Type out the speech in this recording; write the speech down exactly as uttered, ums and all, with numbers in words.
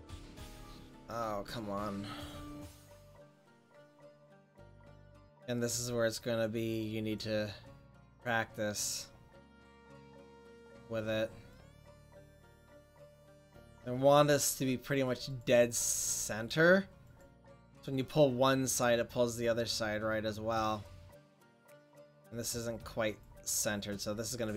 Oh, come on. And this is where it's gonna be, you need to practice with it. I want this to be pretty much dead center. So when you pull one side, it pulls the other side right as well. And this isn't quite centered, so this is gonna be